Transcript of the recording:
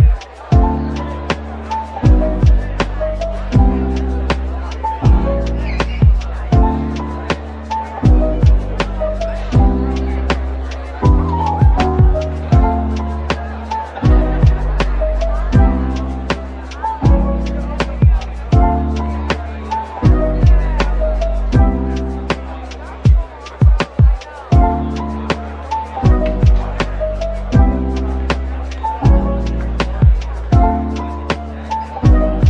(no speech)